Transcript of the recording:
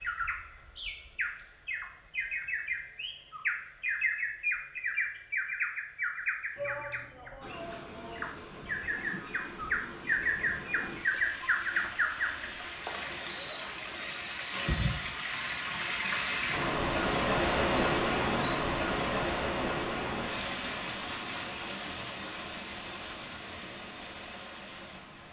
(no speech)